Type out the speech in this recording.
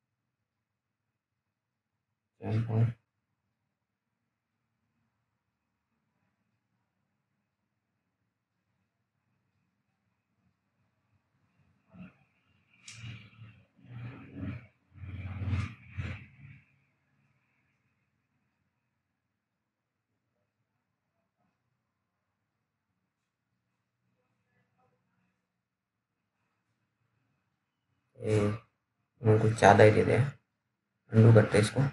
standpoint. ये कुछ ज़्यादा ही दे रहे हैं, अंडू करते हैं इसको।